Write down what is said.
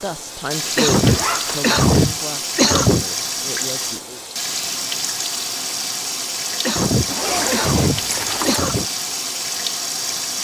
Dust times 2.